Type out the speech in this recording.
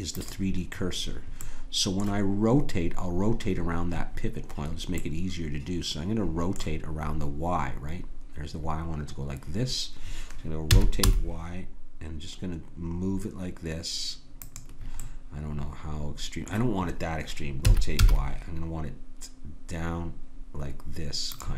is the 3D cursor. So when I rotate, I'll rotate around that pivot point. I'll just make it easier to do. So I'm going to rotate around the Y, right? There's the Y. I want it to go like this. I'm going to rotate Y, and I'm just going to move it like this. I don't know how extreme. I don't want it that extreme. Rotate Y. I'm going to want it down like this, kind